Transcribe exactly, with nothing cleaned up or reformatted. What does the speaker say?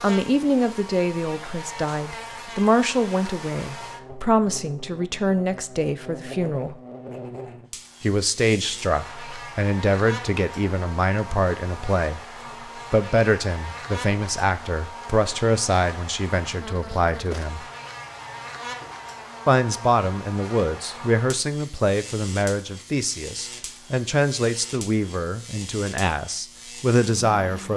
On the evening of the day the old prince died, the marshal went away, promising to return next day for the funeral. He was stage-struck and endeavored to get even a minor part in a play. But Betterton, the famous actor, thrust her aside when she ventured to apply to him. Finds Bottom in the woods, rehearsing the play for the marriage of Theseus, and translates the weaver into an ass, with a desire for